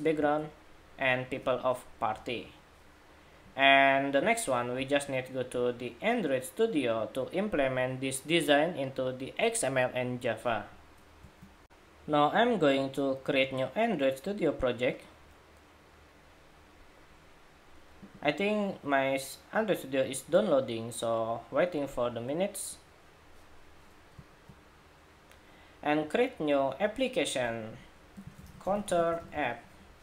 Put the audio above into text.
background and people of party. And the next one, we just need to go to the Android Studio to implement this design into the XML and Java. Now I'm going to create new Android Studio project. I think my Android Studio is downloading, so waiting for the minutes. And create new application, counter app.